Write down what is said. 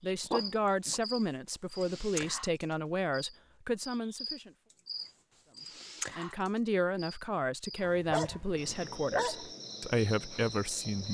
They stood guard several minutes before the police, taken unawares, could summon sufficient force and commandeer enough cars to carry them to police headquarters. I have ever seen